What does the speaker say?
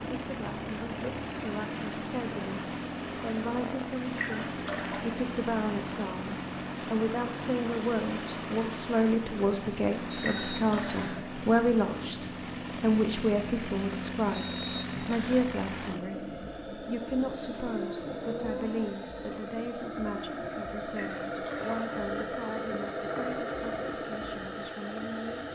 ise de aslında kısa vaktimizde değil. When rising from his seat, he took the baronet's arm, and without saying a word, walked slowly towards the gates of the castle where we lodged, and which we have before described. My dear Glastonbury, you cannot suppose that I believe that the days of magic have returned, while only 5 in of the greatest gratification is remaining you.